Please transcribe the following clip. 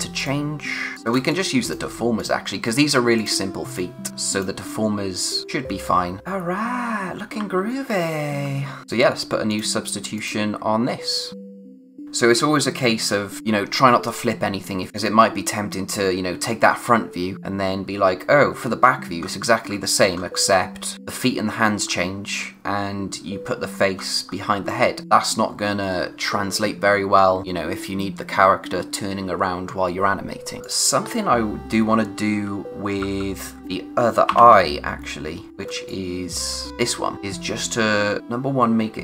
to change. So we can just use the deformers actually, because these are really simple feet. So the deformers should be fine. All right, looking groovy. So yeah, let's put a new substitution on this. So it's always a case of, you know, try not to flip anything, because it might be tempting to, you know, take that front view and then be like, oh, for the back view it's exactly the same, except the feet and the hands change and you put the face behind the head. That's not gonna translate very well, you know, if you need the character turning around while you're animating. Something I do want to do with the other eye, actually, which is this one, is just to, number one, make it